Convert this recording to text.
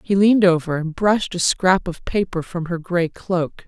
He leaned over and brushed a scrap of paper from her gray cloak.